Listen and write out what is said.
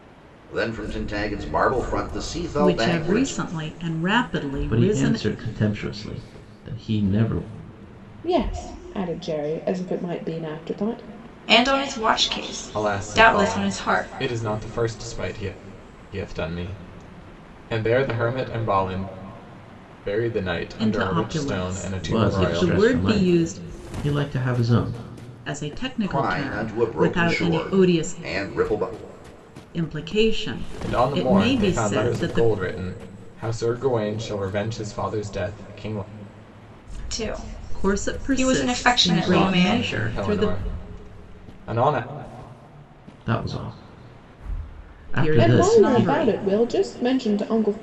Then from Tintaggon's marble front, the Seathal which have recently and rapidly but risen. But he answered contemptuously that he never. Yes, added Jerry, as if it might be an afterthought. And on his watch case. Alas, doubtless on his heart. It is not the first despite he hath done me. And there the hermit and Balin buried the knight under a rich stone and a tomb of royal. The word be used. He liked to have his own. As a technical term, without any odious and implication. And on the morn they found letters of gold written, how Sir Gawain shall revenge his father's death, King 2. He was an affectionate little man. And on it. That was all. After this, about it, Will, just mention to Uncle